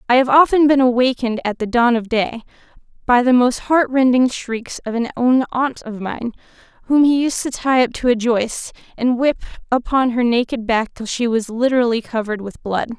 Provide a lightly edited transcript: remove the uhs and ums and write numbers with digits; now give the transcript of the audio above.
I have often been awakened at the dawn of day by the most heart-rending shrieks of an own aunt of mine, whom he used to tie up to a joist and whip upon her naked back till she was literally covered with blood.